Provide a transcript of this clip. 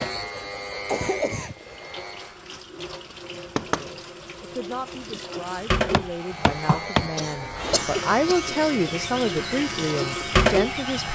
It could not be described or related by mouth of man, but I will tell you the sum of it briefly, and to answer this